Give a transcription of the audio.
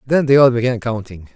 Then they all began counting.